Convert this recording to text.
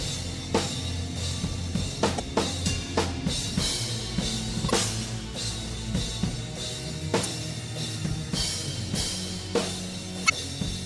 (no speech)